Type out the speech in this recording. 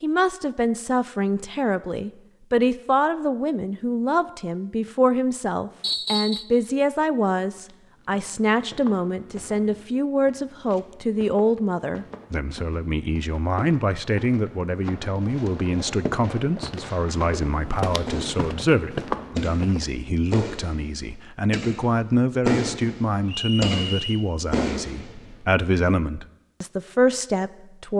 He must have been suffering terribly, but he thought of the women who loved him before himself, and, busy as I was, I snatched a moment to send a few words of hope to the old mother. Then, sir, let me ease your mind by stating that whatever you tell me will be in strict confidence as far as lies in my power to so observe it. And uneasy, he looked uneasy, and it required no very astute mind to know that he was uneasy, out of his element. As the first step toward